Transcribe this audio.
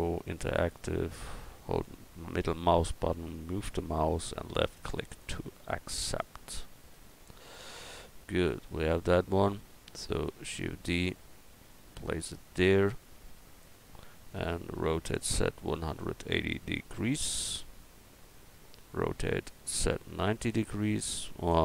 go interactive, hold middle mouse button, move the mouse and left click to accept. Good, we have that one. So Shift D, place it there and rotate set 180 degrees. Rotate set 90 degrees.